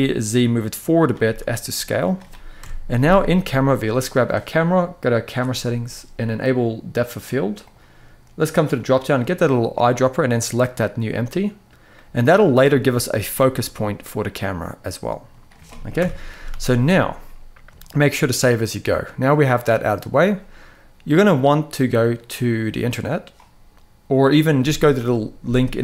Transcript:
Z, move it forward a bit as to scale. And now in camera view, let's grab our camera, go to our camera settings and enable depth of field. Let's come to the drop down and get that little eyedropper and then select that new empty. And that'll later give us a focus point for the camera as well. Okay, so now make sure to save as you go. Now we have that out of the way. You're going to want to go to the internet, or even just go to the link in